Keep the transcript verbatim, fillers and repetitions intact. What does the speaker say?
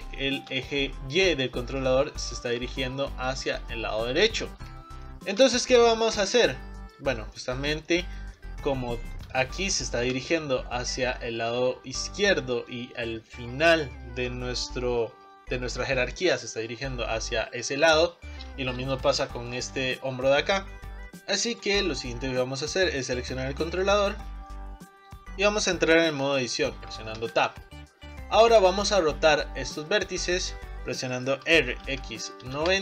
el eje Y del controlador se está dirigiendo hacia el lado derecho. Entonces, ¿qué vamos a hacer? Bueno, justamente como aquí se está dirigiendo hacia el lado izquierdo y al final de, nuestro, de nuestra jerarquía se está dirigiendo hacia ese lado, y lo mismo pasa con este hombro de acá. Así que lo siguiente que vamos a hacer es seleccionar el controlador y vamos a entrar en el modo edición presionando Tab. Ahora vamos a rotar estos vértices presionando R X noventa